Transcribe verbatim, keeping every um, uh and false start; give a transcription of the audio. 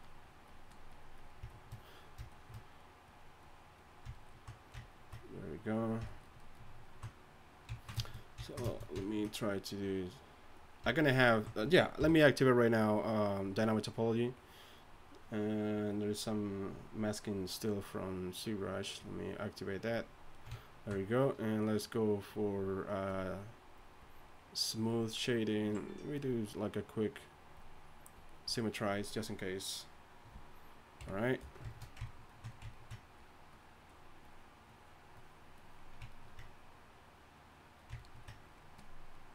There we go. So let me try to do. I'm gonna have uh, yeah. Let me activate right now um, dynamic topology, and there's some masking still from ZBrush. Let me activate that. There we go, and let's go for uh, smooth shading. We do like a quick symmetrize just in case. All right.